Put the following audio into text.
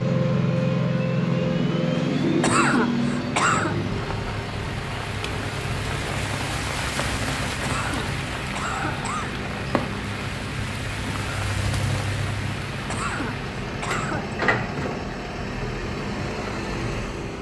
(no speech)